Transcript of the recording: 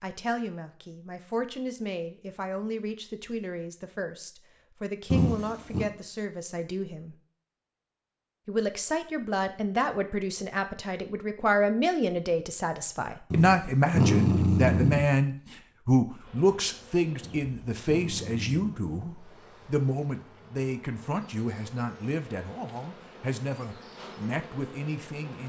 I tell you, Marquis, my fortune is made if I only reach the Tuileries the first, for the King will not forget the service I do him." "It will excite your blood, and that would produce an appetite it would require 1,000,000 a day to satisfy." "Not imagine that the man who looks things in the face as you do, the moment they confront you, has not lived at all, has never met with anything